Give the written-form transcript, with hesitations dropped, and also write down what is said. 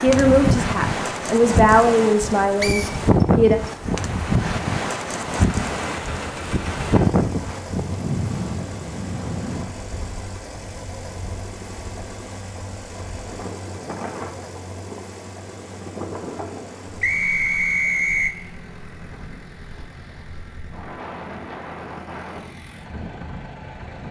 He had removed his hat and was bowing and smiling. He had